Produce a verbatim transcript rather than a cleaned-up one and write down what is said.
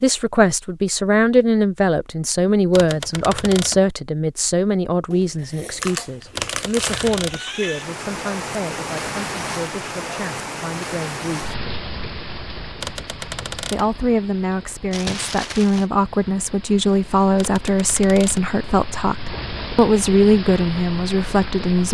This request would be surrounded and enveloped in so many words and often inserted amid so many odd reasons and excuses, and Mister Horner the steward would sometimes beg if I'd hunted for a bit of chat to find the grain brief. They all three of them now experienced that feeling of awkwardness which usually follows after a serious and heartfelt talk. What was really good in him was reflected in his